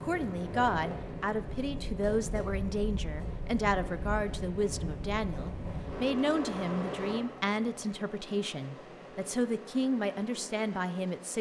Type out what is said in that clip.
Accordingly, God, out of pity to those that were in danger, and out of regard to the wisdom of Daniel, made known to him the dream and its interpretation, that so the king might understand by him its